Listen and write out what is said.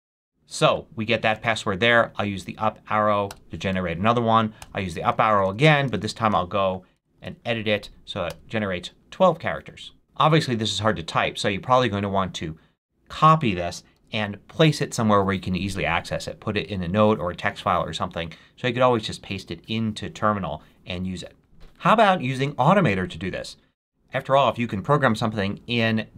So we get that password there. I'll use the up arrow to generate another one. I'll use the up arrow again, but this time I'll go and edit it so it generates 12 characters. Obviously this is hard to type, so you're probably going to want to copy this and place it somewhere where you can easily access it. Put it in a note or a text file or something. So you could always just paste it into Terminal and use it. How about using Automator to do this? After all, if you can program something in